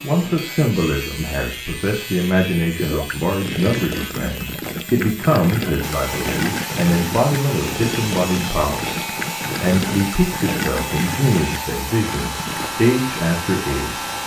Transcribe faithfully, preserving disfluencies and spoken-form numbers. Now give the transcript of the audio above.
Once a symbolism has possessed the imagination of large numbers of men, it becomes, as I believe, an embodiment of disembodied power, and repeats itself in dreams and visions, age after age.